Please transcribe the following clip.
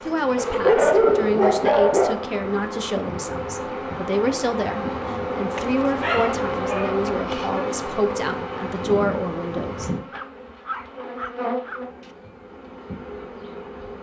2 hours passed, during which the apes took care not to show themselves, but they were still there, and 3 or 4 times the nose or a paw was poked out at the door or windows.